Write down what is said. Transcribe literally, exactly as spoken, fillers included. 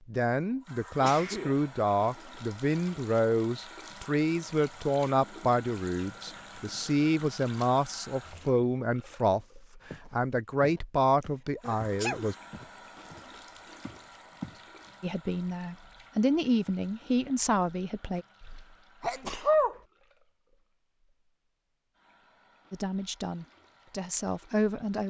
Then the clouds grew dark, the wind rose, trees were torn up by the roots, the sea was a mass of foam and froth, and a great part of the isle was. He had been there, and in the evening he and Sowerby had played the damage done to herself over and over.